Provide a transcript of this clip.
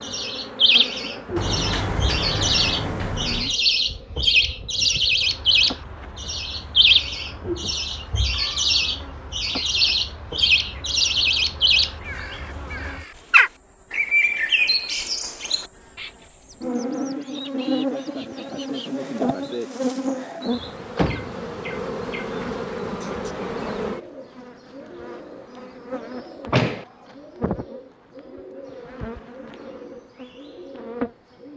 (no speech)